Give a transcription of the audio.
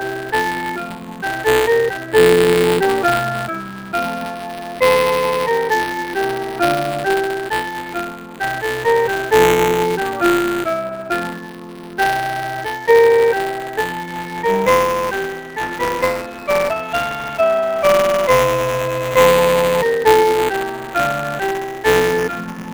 (no speech)